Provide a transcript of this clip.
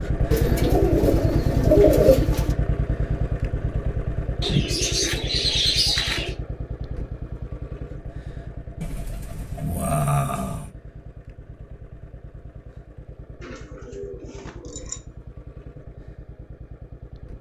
Wow.